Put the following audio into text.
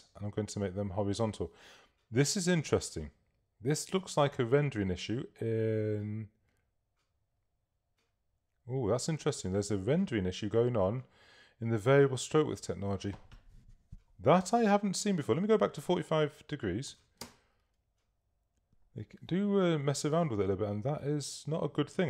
and I'm going to make them horizontal. This is interesting. This looks like a rendering issue in... Oh, that's interesting. There's a rendering issue going on in the variable stroke width technology. That I haven't seen before. Let me go back to 45 degrees. They do mess around with it a little bit, and that is not a good thing.